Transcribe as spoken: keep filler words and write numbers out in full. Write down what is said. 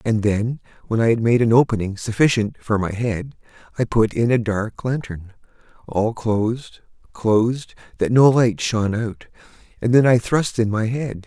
And then, when I had made an opening sufficient for my head, I put in a dark lantern, all closed, closed, that no light shone out, and then I thrust in my head,